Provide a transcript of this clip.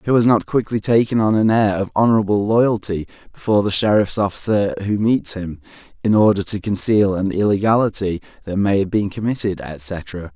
who has not quickly taken on an air of honourable loyalty before the sheriff's officer who meets him, in order to conceal an illegality that may have been committed, etc.